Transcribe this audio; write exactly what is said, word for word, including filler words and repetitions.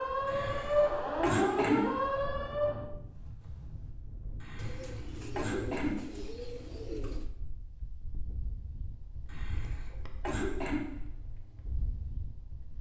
(no speech)